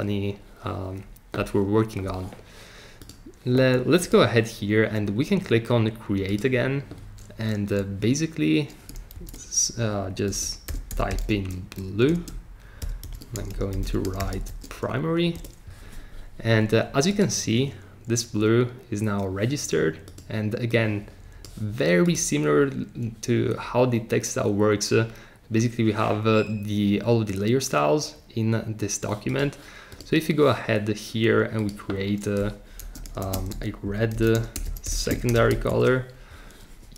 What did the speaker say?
that we're working on. Let's go ahead here and we can click on create again, and basically just type in blue. I'm going to write primary, and as you can see, this blue is now registered. And again, very similar to how the text style works. Basically we have all of the layer styles in this document. So if you go ahead here and we create a red secondary color,